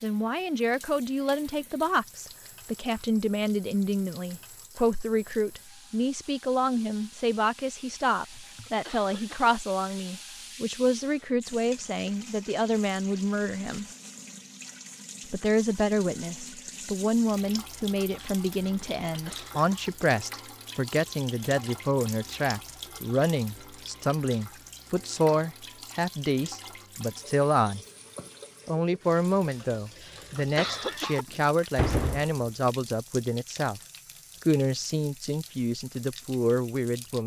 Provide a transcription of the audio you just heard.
"Then why in Jericho do you let him take the box?" the captain demanded indignantly. Quoth the recruit, "Me speak along him, say Bacchus he stop, that fella he cross along me," which was the recruit's way of saying that the other man would murder him. But there is a better witness, the one woman who made it from beginning to end. On she pressed, forgetting the deadly foe in her track, running, stumbling, footsore, half-dazed, but still on. Only for a moment, though. The next, she had cowered like some animal doubled up within itself. Gunnar seemed to infuse into the poor, wearied woman